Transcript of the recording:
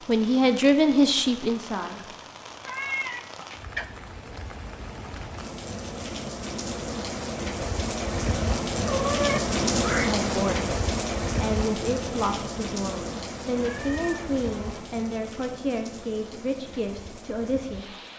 When he had driven his sheep inside, and with its flocks to join, then the king and queen and their courtiers gave rich gifts to Odysseus.